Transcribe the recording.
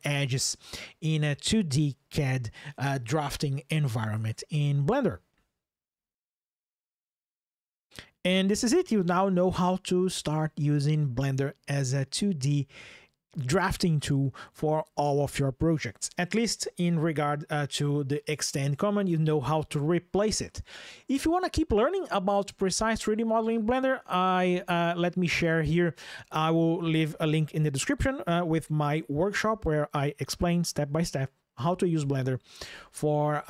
edges in a 2D CAD drafting environment in Blender. And this is it. You now know how to start using Blender as a 2D drafting tool for all of your projects. At least in regard to the extend command, you know how to replace it. If you want to keep learning about precise 3D modeling in Blender, let me share here. I will leave a link in the description with my workshop where I explain step by step how to use Blender for